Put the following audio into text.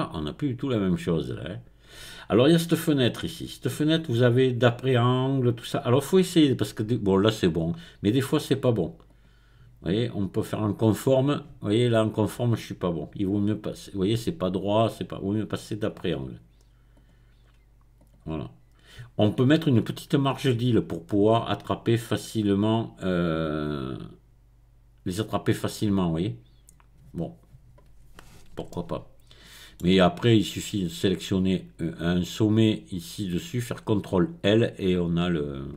On n'a plus du tout la même chose là. Alors il y a cette fenêtre ici. Cette fenêtre, vous avez d'après angle, tout ça. Alors il faut essayer, parce que bon, là c'est bon, mais des fois c'est pas bon. Vous voyez, on peut faire un conforme. Vous voyez, là en conforme, je suis pas bon. Il vaut mieux passer. Vous voyez, c'est pas droit, c'est pas. Il vaut mieux passer d'après angle. Voilà. On peut mettre une petite marge d'île pour pouvoir attraper facilement. Les attraper facilement, vous voyez. Bon, pourquoi pas. Mais après, il suffit de sélectionner un sommet ici dessus, faire CTRL L et on a le...